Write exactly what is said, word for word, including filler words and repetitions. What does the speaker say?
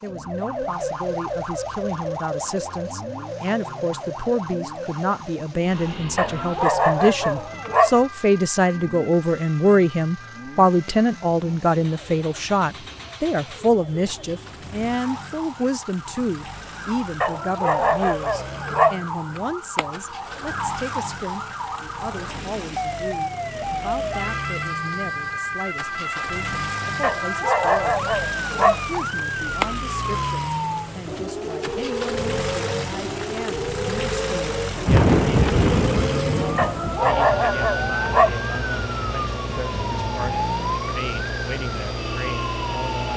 There was no possibility of his killing him without assistance, and of course the poor beast could not be abandoned in such a helpless condition, so Faye decided to go over and worry him while Lieutenant Alden got in the fatal shot. They are full of mischief, and full of wisdom too, even for government mules. And when one says, "Let's take a sprint," others always agree. About that there was never the slightest hesitation. The whole place is full. And Disney beyond description, and just like anyone knows I can understand. Waiting there.